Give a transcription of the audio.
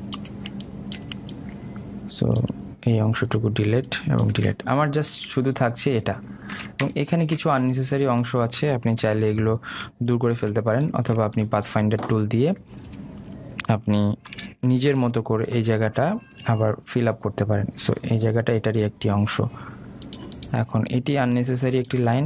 So এই অংশটুকু delete এবং ডিলিট, আমার জাস্ট শুধু থাকছে এটা। এবং এখানে কিছু আননেসেসারি অংশ আছে, আপনি চাইলে এগুলো দূর করে ফেলতে পারেন, অথবা আপনি পাথফাইন্ডার টুল দিয়ে আপনি নিজের মতো করে এই জায়গাটা আবার ফিল আপ করতে পারেন। সো এই জায়গাটা এটারই একটি অংশ। এখন এটি আননেসেসারি একটি লাইন,